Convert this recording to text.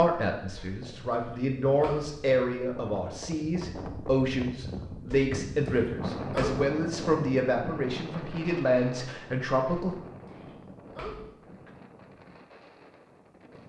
Our atmospheres throughout the enormous area of our seas, oceans, lakes and rivers, as well as from the evaporation from heated lands and tropical